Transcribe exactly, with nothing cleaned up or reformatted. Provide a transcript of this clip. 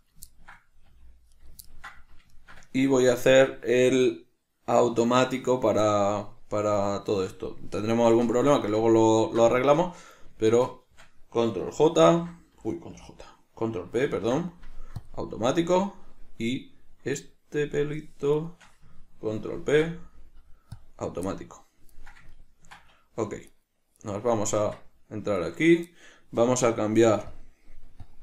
Y voy a hacer el automático para, para todo esto. Tendremos algún problema que luego lo, lo arreglamos, pero control J, uy, control J, control P, perdón, automático, y este pelito, control P, automático. Ok, nos vamos a entrar aquí, vamos a cambiar